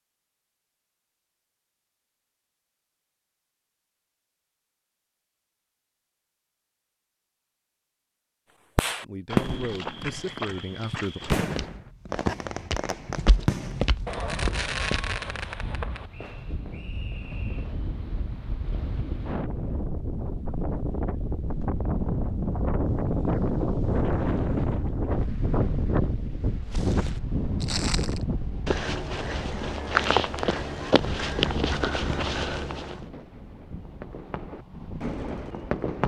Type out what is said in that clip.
Down the road, vociferating after the...